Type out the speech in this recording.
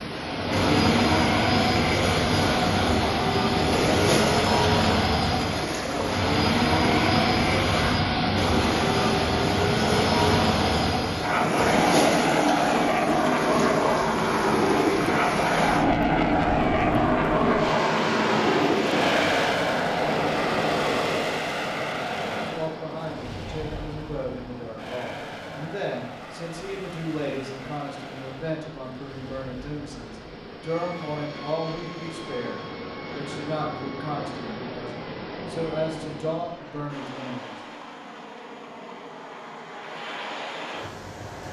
Since he would do ladies in constant and bent upon proving Vernon's innocence, Durham wanted all who could be spared, which did not include Constable, so as to daunt Vernon's enemies.